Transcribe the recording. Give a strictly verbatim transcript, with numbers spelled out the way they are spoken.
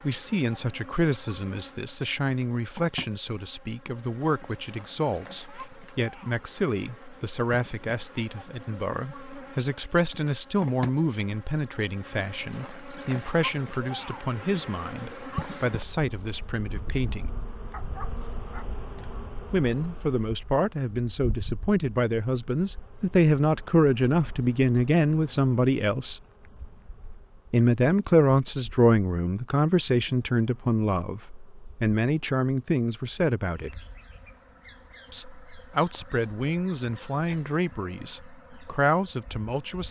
We see in such a criticism as this a shining reflection, so to speak, of the work which it exalts. Yet Maxilli, the seraphic aesthete of Edinburgh, has expressed in a still more moving and penetrating fashion the impression produced upon his mind by the sight of this primitive painting. Women, for the most part, have been so disappointed by their husbands that they have not courage enough to begin again with somebody else. In Madame Clarence's drawing room the conversation turned upon love, and many charming things were said about it. Outspread wings and flying draperies, crowds of tumultuous